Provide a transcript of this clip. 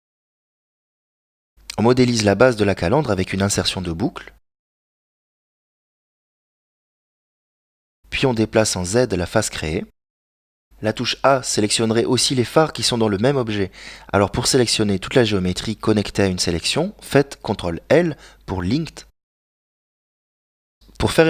On modélise la base de la calandre avec une insertion de boucle. Puis on déplace en Z la face créée. La touche A sélectionnerait aussi les phares qui sont dans le même objet. Alors pour sélectionner toute la géométrie connectée à une sélection, faites CTRL L pour Linked. Pour faire